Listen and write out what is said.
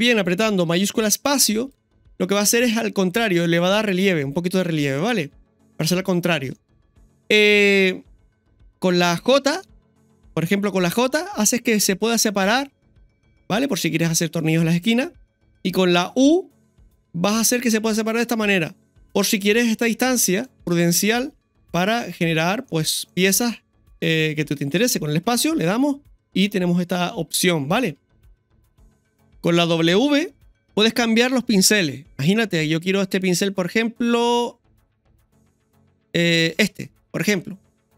bien apretando mayúscula espacio, lo que va a hacer es al contrario, le va a dar relieve, un poquito de relieve, ¿vale? Para hacer al contrario. Con la J, por ejemplo, con la J haces que se pueda separar, ¿vale? Por si quieres hacer tornillos en las esquinas. Y con la U vas a hacer que se pueda separar de esta manera. Por si quieres esta distancia prudencial para generar, pues, piezas que te interese. Con el espacio le damos y tenemos esta opción, ¿vale? Con la W puedes cambiar los pinceles. Imagínate, yo quiero este pincel, por ejemplo, por ejemplo.